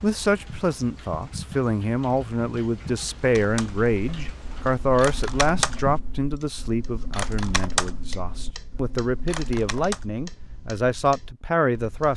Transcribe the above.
With such pleasant thoughts filling him alternately with despair and rage, Carthoris at last dropped into the sleep of utter mental exhaustion. With the rapidity of lightning, as I sought to parry the thrust